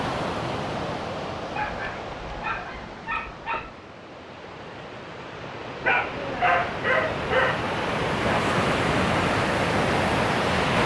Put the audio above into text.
(no speech)